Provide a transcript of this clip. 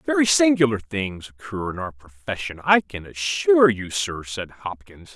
Very singular things occur in our profession, I can assure you, sir, said Hopkins.